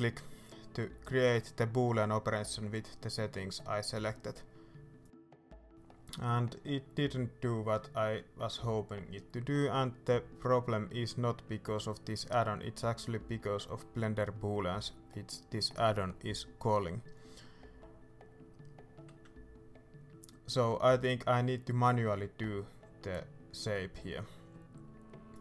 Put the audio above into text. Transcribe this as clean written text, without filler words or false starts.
click to create the Boolean operation with the settings I selected. And it didn't do what I was hoping it to do, and the problem is not because of this add-on, it's actually because of Blender Booleans which this add-on is calling. So I think I need to manually do the shape here.